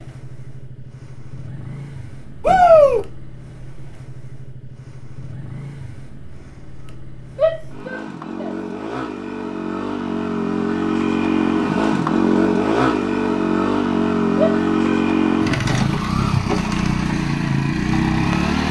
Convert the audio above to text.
Woo!